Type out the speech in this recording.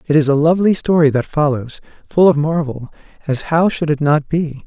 It is a lovely story that follows, full of marvel, as how should it not be?